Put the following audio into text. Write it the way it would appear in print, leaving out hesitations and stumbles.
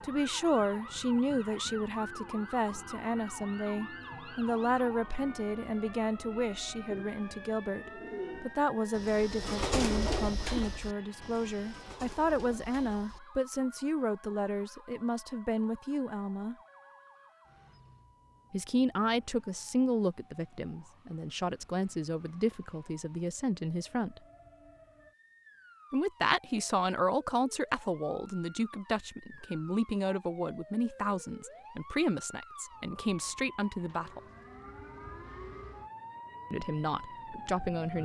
To be sure, she knew that she would have to confess to Anna someday, and the latter repented and began to wish she had written to Gilbert. But that was a very different thing from premature disclosure. I thought it was Anna, but since you wrote the letters, it must have been with you, Alma. His keen eye took a single look at the victims, and then shot its glances over the difficulties of the ascent in his front. And with that, he saw an earl called Sir Ethelwold, and the Duke of Dutchmen came leaping out of a wood with many thousands, and Priamus knights, and came straight unto the battle. Him not, but dropping on her